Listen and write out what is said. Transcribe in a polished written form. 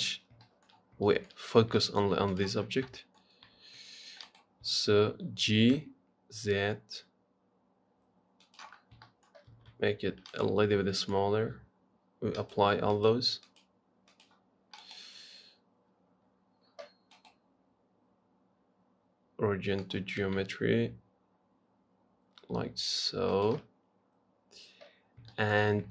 we focus only on this object. So G, Z, make it a little bit smaller. We apply all those. Origin to geometry, like so. And